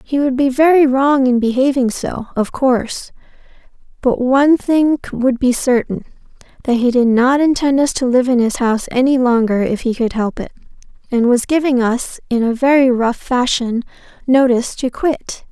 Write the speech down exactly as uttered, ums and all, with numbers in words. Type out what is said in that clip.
He would be very wrong in behaving so, of course. But one thing would be certain, that he did not intend us to live in his house any longer if he could help it, and was giving us, in a very rough fashion, notice to quit